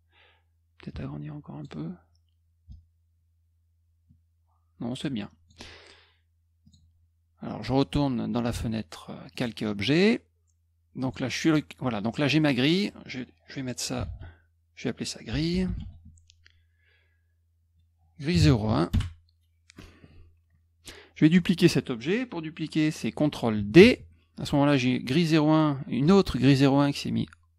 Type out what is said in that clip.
Peut-être agrandir encore un peu. Non, c'est bien. Alors je retourne dans la fenêtre calque et objet. Donc là voilà, donc là j'ai ma grille. Je vais mettre ça, je vais appeler ça grille. Grille 01. Je vais dupliquer cet objet. Pour dupliquer, c'est CTRL D. À ce moment-là, j'ai grille 01, une autre grille 01 qui s'est mise